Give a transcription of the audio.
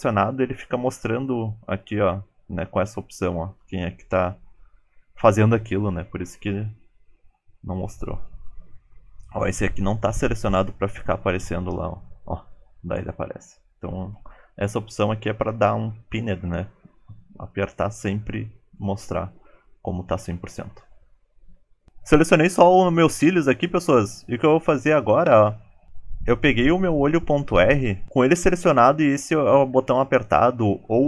selecionado, ele fica mostrando aqui, ó, né, com essa opção, ó, quem é que tá fazendo aquilo, né? Por isso que não mostrou. Ó, esse aqui não tá selecionado para ficar aparecendo lá, ó, daí ele aparece. Então, essa opção aqui é para dar um pinned, né? Apertar sempre, mostrar como tá 100%. Selecionei só os meus cílios aqui, pessoas. E o que eu vou fazer agora, ó, eu peguei o meu olho.r, com ele selecionado e esse é o botão apertado, ou